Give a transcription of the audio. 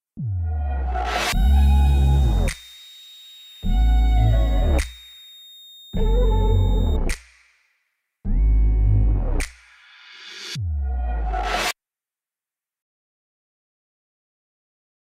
(no speech)